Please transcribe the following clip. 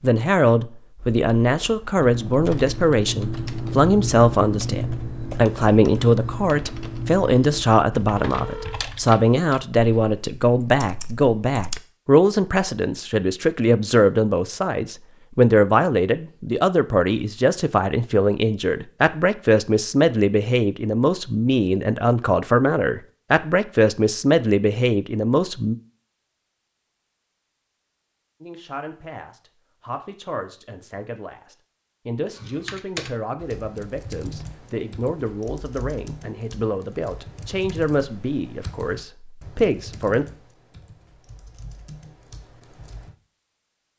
Then Harold, with the unnatural courage born of desperation, flung himself on the step, and climbing into the cart, fell in the straw at the bottom of it, sobbing out that he wanted to go back. Rules and precedents should be strictly observed on both sides. When they're violated, the other party is justified in feeling injured. At breakfast, Miss Smedley behaved in a most mean and uncalled for manner. Shot and passed, hotly charged and sank at last. In thus usurping the prerogative of their victims, they ignored the rules of the ring and hit below the belt. Change there must be, of course. Pigs, for instance.